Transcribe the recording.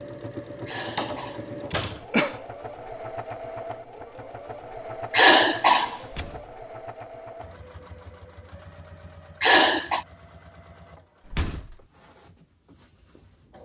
(no speech)